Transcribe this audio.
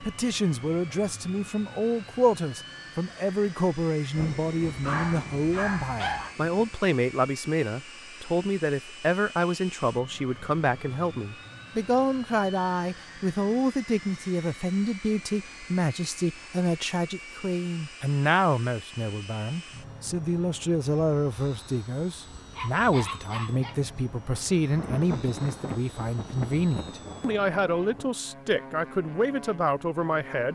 Petitions were addressed to me from all quarters, from every corporation and body of men in the whole empire. My old playmate, Labismena, told me that if ever I was in trouble, she would come back and help me. "Begone," cried I, with all the dignity of offended beauty, majesty, and a tragic queen. "And now, most noble baron," said the illustrious Hilaro Frosticos, "now is the time to make this people proceed in any business that we find convenient." If only I had a little stick, I could wave it about over my head